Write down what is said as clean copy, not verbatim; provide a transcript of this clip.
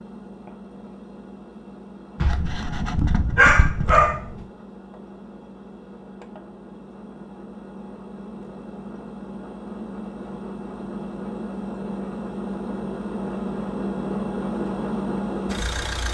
(no speech)